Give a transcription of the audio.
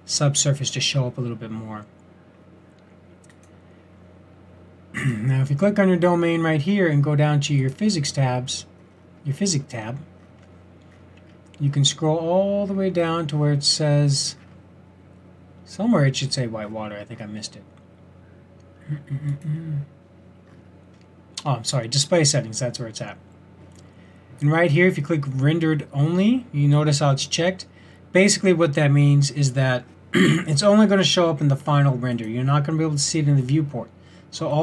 subsurface to show up a little bit more. Now if you click on your domain right here and go down to your physics tabs, your physics tab, you can scroll all the way down to where it says, somewhere it should say Whitewater. I think I missed it. Oh, I'm sorry, display settings, that's where it's at. And right here, if you click rendered only, you notice how it's checked. Basically what that means is that it's only going to show up in the final render. You're not going to be able to see it in the viewport. So all